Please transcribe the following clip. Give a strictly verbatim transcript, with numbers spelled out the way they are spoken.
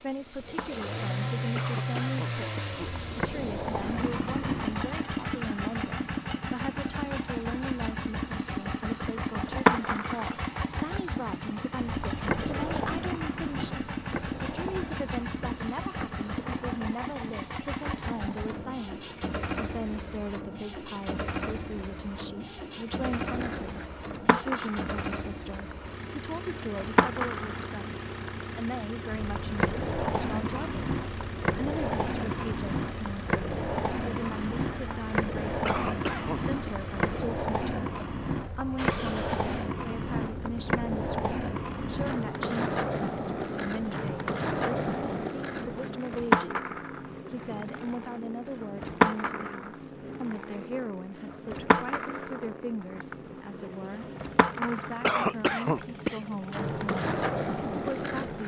Fanny's particular friend was a Mister Samuel Crisp, a curious man who had once been very popular in London, but had retired to a lonely life in the country at a place called Chesington Hall. Fanny's writings, if I mistake not, are very idle inventions, the stories of events that never happened to people who never lived. For some time there was silence, and Fanny stared at the big pile of closely written sheets which lay in front of her, and Susan looked at her sister, who told the story to several of his friends, and they, very much amused, passed it on to others. Another gift received at the scene of her neighbors was a magnificent diamond bracelet sent her by the Sultan of Turkey. On one corner of the desk lay a pile of finished manuscript, showing that she had written this work for many days. This pile speaks of the wisdom of ages, he said, and without another word went into the house, and that their heroine had slipped quietly through their fingers, as it were, and was back in her own peaceful home once more. Of course, sadly,